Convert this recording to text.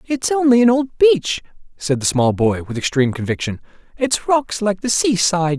"It's only an old beach," said the small boy with extreme conviction. "It's rocks like the seaside."